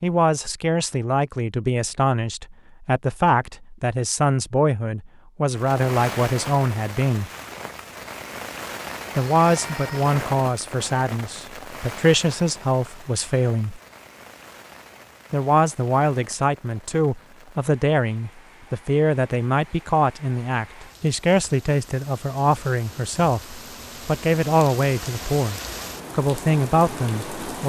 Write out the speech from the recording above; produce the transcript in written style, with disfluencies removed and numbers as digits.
he was scarcely likely to be astonished at the fact that his son's boyhood was rather like what his own had been. There was but one cause for sadness. Patricius's health was failing. There was the wild excitement, too, of the daring, the fear that they might be caught in the act. He scarcely tasted of her offering herself, but gave it all away to the poor. The remarkable thing about them